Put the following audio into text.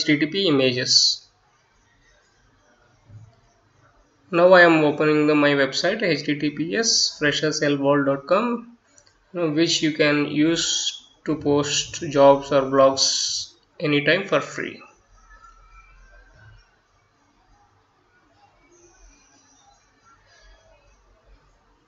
HTTP images. Now I am opening my website https://fresherselworld.com, which you can use to post jobs or blogs anytime for free.